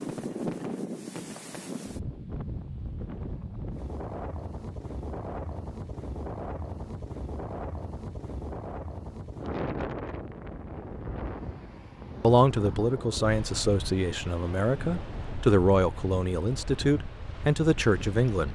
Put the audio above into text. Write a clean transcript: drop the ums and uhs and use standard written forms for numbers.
Belonged to the Political Science Association of America, to the Royal Colonial Institute, and to the Church of England.